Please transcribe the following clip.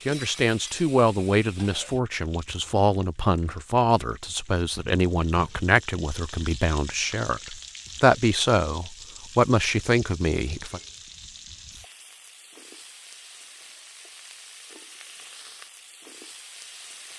She understands too well the weight of the misfortune which has fallen upon her father to suppose that anyone not connected with her can be bound to share it. If that be so, what must she think of me if I...